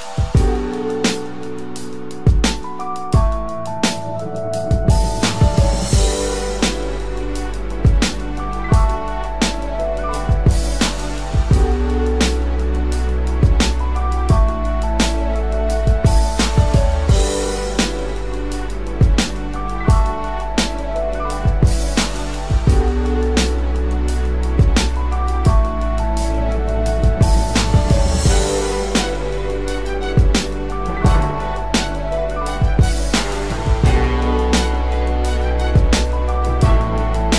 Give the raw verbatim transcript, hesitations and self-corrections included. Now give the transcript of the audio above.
(no speech)